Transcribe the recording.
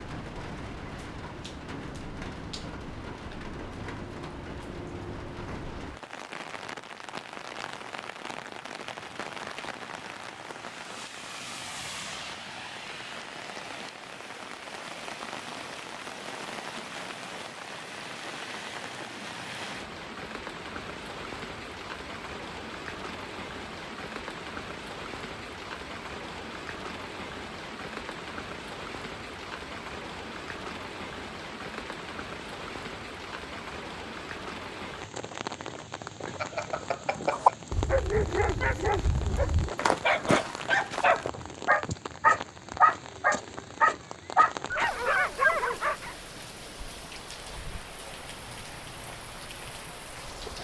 (no speech)